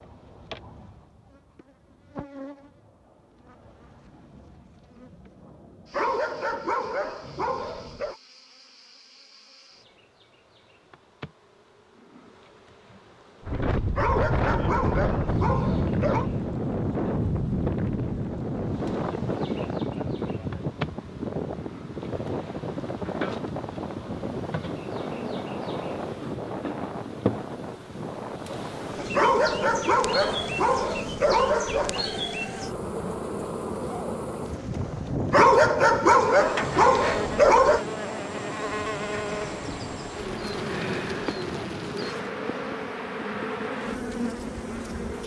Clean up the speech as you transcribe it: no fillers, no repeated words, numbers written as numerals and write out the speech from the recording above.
(no speech)